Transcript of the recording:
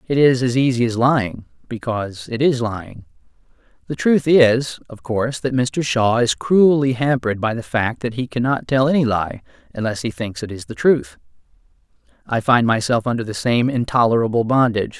It is as easy as lying, because it is lying. The truth is, of course, that Mr. Shaw is cruelly hampered by the fact that he cannot tell any lie unless he thinks it is the truth. I find myself under the same intolerable bondage,